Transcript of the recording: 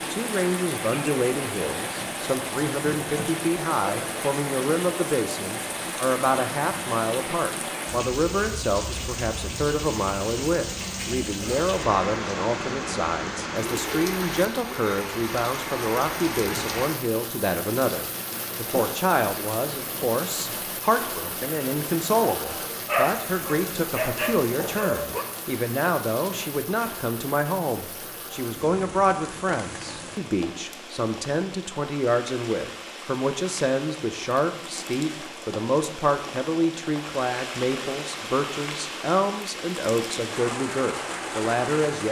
Two ranges of undulating hills, some 350 feet high, forming the rim of the basin, are about a half-mile apart, while the river itself is perhaps a third of a mile in width, leaving narrow bottoms and alternate sides, as the stream in gentle curves rebounds from the rocky base of one hill to that of another. The poor child was, of course, heartbroken and inconsolable, but her grief took a peculiar turn. Even now, though, she would not come to my home. She was going abroad with friends. The beach, some 10 to 20 yards in width, from which ascends the sharp, steep, for the most part heavily tree-clad maples, birches, elms, and oaks of goodly girth, the latter as yet